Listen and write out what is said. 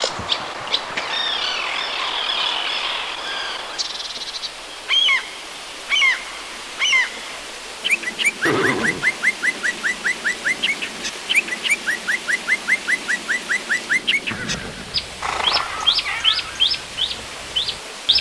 (no speech)